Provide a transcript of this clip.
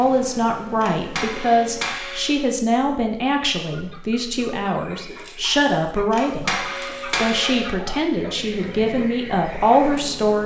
all is not right because she has now been actually, these 2 hours, shut up a-writing, though she pretended she had given me up all her stories